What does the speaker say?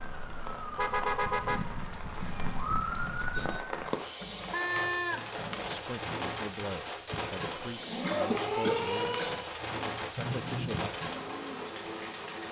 Sprinkle with your blood by the priests and their scarlet robes, the sacrificial weapon.